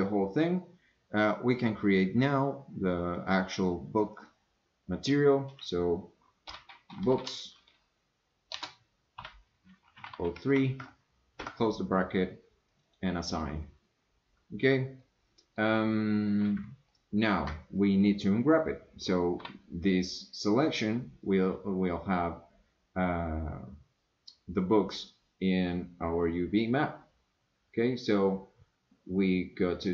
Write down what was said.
the whole thing, we can create now the actual book material. So books 03, close the bracket, and assign. Okay. Now we need to unwrap it. So this selection will have the books in our UV map. Okay, so we go to